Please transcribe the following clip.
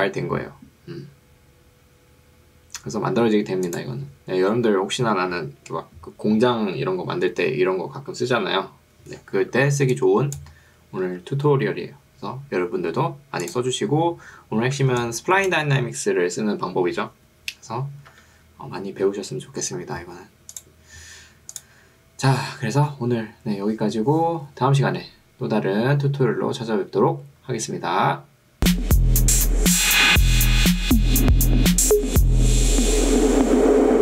잘 된 거예요. 그래서 만들어지게 됩니다. 이거는 여러분들 혹시나 나는 막 그 공장 이런 거 만들 때 이런 거 가끔 쓰잖아요. 네, 그럴 때 쓰기 좋은 오늘 튜토리얼이에요. 그래서 여러분들도 많이 써주시고, 오늘 핵심은 스플라인 다이나믹스를 쓰는 방법이죠. 그래서 많이 배우셨으면 좋겠습니다. 이거는. 자, 그래서 오늘 여기까지고, 다음 시간에 또 다른 튜토리얼로 찾아뵙도록 하겠습니다.